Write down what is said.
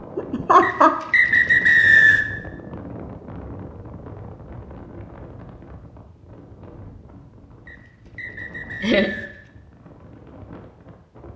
(no speech)